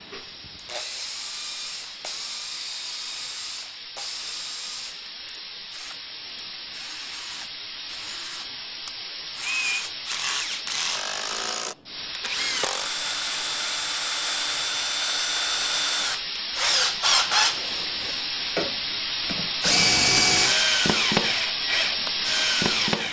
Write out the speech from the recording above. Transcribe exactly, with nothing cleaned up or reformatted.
(no speech)